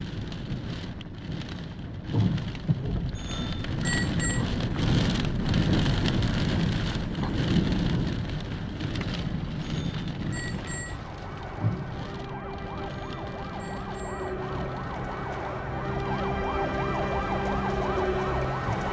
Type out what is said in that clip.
(no speech)